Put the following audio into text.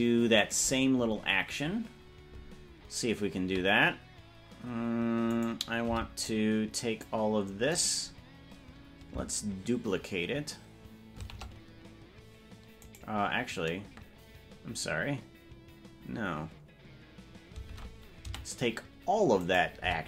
do that same little action. See if we can do that. I want to take all of this. Let's duplicate it. Actually, I'm sorry. No. Let's take all of that